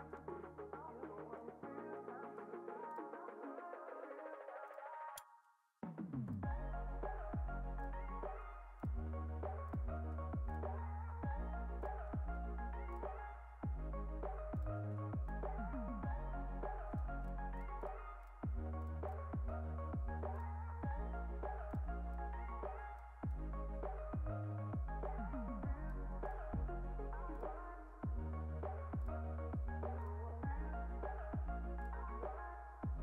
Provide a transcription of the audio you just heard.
(no speech)